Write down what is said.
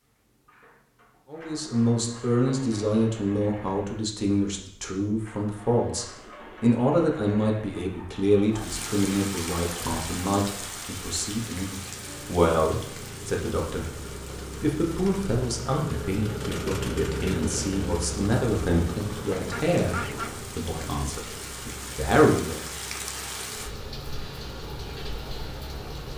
Always a most earnest desire to know how to distinguish the true from the false, in order that I might be able clearly to discriminate the right path in life and proceed in it. Well, said the doctor, if the poor fellow's unhappy, you've got to get in and see what's the matter with him. Red hair, the boy answered. Very red.